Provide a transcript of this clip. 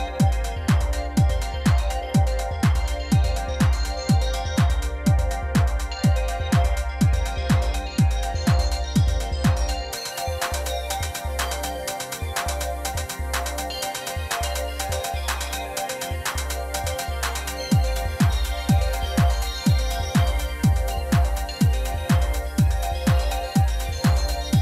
(no speech)